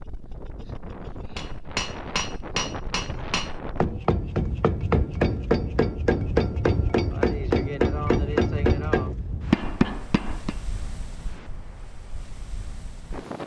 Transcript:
(no speech)